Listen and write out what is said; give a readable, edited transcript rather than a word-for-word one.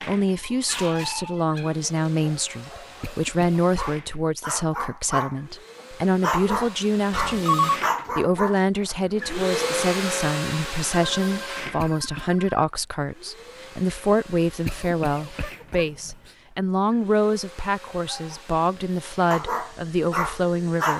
Only a few stores stood along what is now Main Street, which ran northward towards the Selkirk settlement. And on a beautiful June afternoon, the overlanders headed towards the setting sun in a procession of almost 100 ox carts, and the fort waved them farewell. Base, and long rows of pack horses bogged in the flood of the overflowing river